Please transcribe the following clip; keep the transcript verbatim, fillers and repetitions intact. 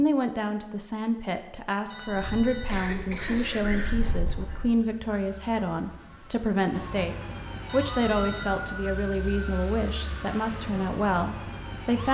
They went down to the sand pit to ask for a hundred pounds in two shilling pieces with Queen Victoria's head on, to prevent mistakes, which they'd always felt to be a really reasonable wish that must turn out well. They found